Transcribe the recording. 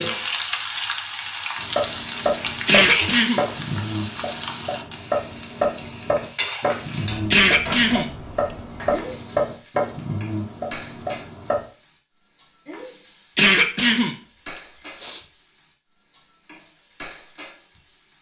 (no speech)